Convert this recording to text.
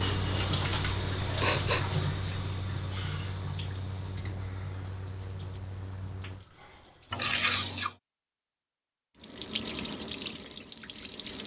(no speech)